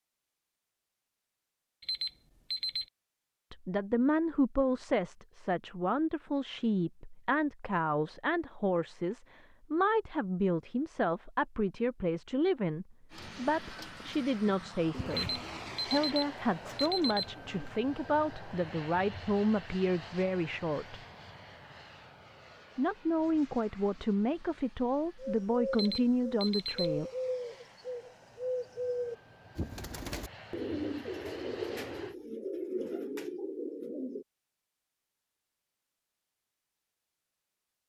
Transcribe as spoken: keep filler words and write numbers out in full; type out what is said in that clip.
that the man who possessed such wonderful sheep and cows and horses might have built himself a prettier place to live in, but she did not say so. Helga had so much to think about that the ride home appeared very short. Not knowing quite what to make of it all, the boy continued on the trail.